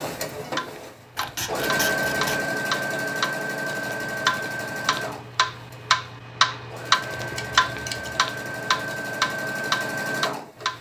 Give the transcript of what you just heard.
(no speech)